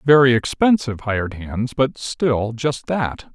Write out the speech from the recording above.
Very expensive hired hands, but still just that.